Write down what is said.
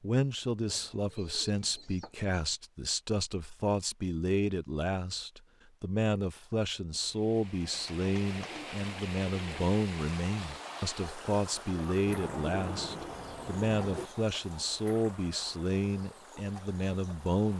When shall this slough of sense be cast, this dust of thoughts be laid at last, the man of flesh and soul be slain, and the man of bone remain? Dust of thoughts be laid at last, the man of flesh and soul be slain, and the man of bone